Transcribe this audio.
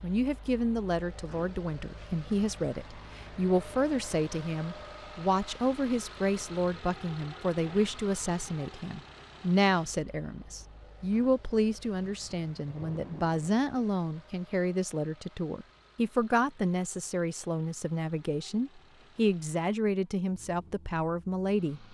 When you have given the letter to Lord de Winter, and he has read it, you will further say to him, "Watch over his Grace Lord Buckingham, for they wish to assassinate him." "Now," said Aramis, "you will please to understand, gentlemen, that Bazin alone can carry this letter to Tours." He forgot the necessary slowness of navigation. He exaggerated to himself the power of Milady.